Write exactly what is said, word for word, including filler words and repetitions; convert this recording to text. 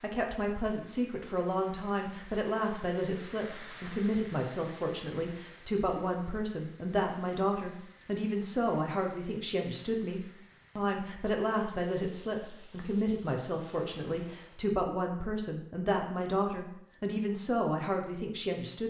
I kept my pleasant secret for a long time, but at last I let it slip, and committed myself, fortunately, to but one person, and that my daughter. And even so, I hardly think she understood me. Time, but at last I let it slip, and committed myself, fortunately, to but one person, and that my daughter. And even so, I hardly think she understood